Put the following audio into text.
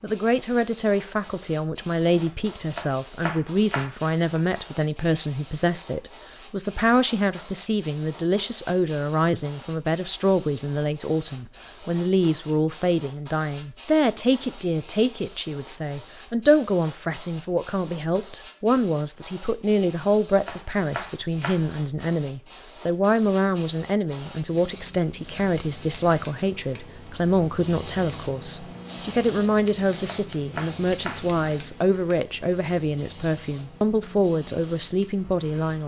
But the great hereditary faculty on which my lady piqued herself, and with reason, for I never met with any person who possessed it, was the power she had of perceiving the delicious odour arising from a bed of strawberries in the late autumn, when the leaves were all fading and dying. "There, take it, dear, take it," she would say, "and don't go on fretting for what can't be helped." One was, that he put nearly the whole breadth of Paris between him and an enemy, though why Morin was an enemy, and to what extent he carried his dislike or hatred, Clement could not tell, of course. She said it reminded her of the city, and of merchants' wives, over rich, over heavy in its perfume, tumbled forwards over a sleeping body lying